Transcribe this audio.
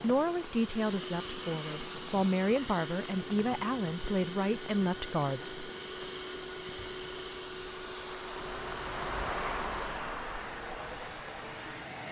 Nora was detailed as left forward, while Marion Barber and Eva Allen played right and left guards.